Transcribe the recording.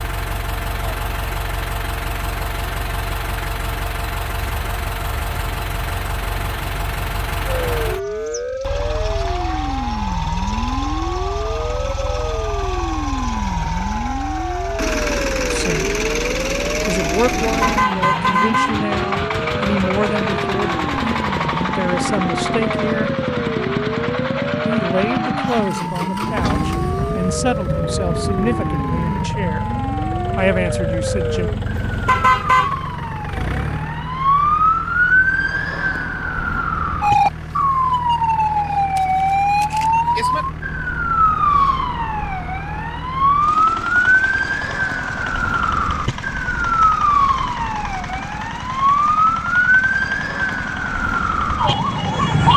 Convince you now any more than before that there is some mistake here? He laid the clothes upon the couch and settled himself significantly in the chair. "I have answered you," said Jim.